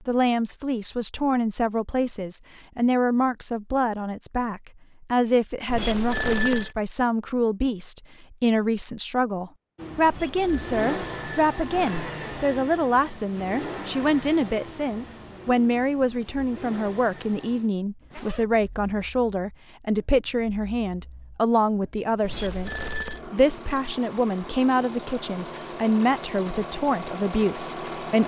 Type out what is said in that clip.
The lamb's fleece was torn in several places, and there were marks of blood on its back, as if it had been roughly used by some cruel beast in a recent struggle. "Rap again, sir. Rap again. There's a little lass in there. She went in a bit since." When Mary was returning from her work in the evening, with a rake on her shoulder and a pitcher in her hand, along with the other servants, this passionate woman came out of the kitchen and met her with a torrent of abuse. An